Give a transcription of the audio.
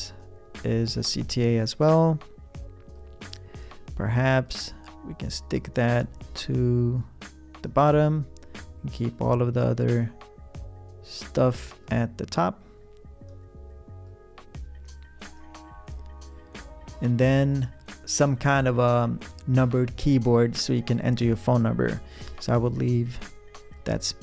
is a CTA as well. Perhaps we can stick that to the bottom and keep all of the other stuff at the top. And then some kind of a numbered keyboard so you can enter your phone number. So I would leave that